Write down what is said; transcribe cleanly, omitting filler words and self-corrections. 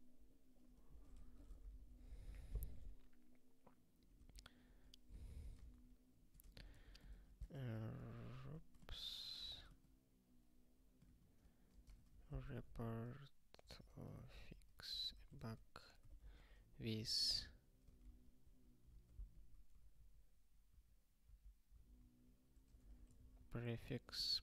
Report or fix a bug with prefix